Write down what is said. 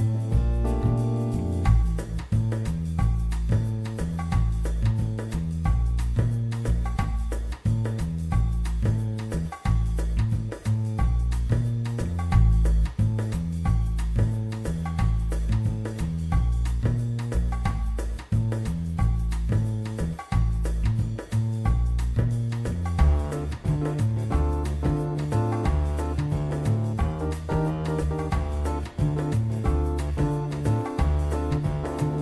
(no speech)